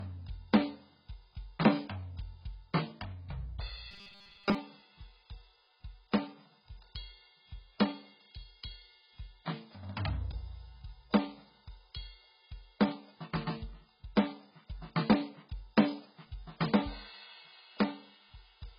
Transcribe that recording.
(no speech)